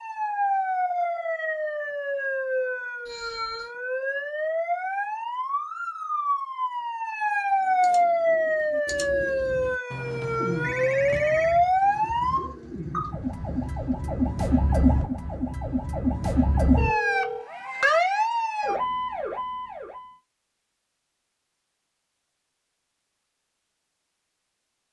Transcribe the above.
(no speech)